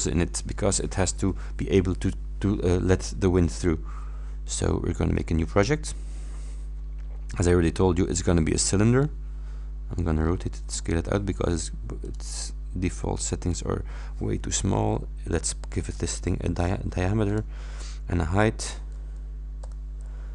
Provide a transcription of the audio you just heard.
in it because it has to be able to let the wind through. So we're going to make a new project. As I already told you, it's going to be a cylinder. I'm going to rotate it, scale it out because its default settings are way too small. Let's give it this thing a diameter and a height.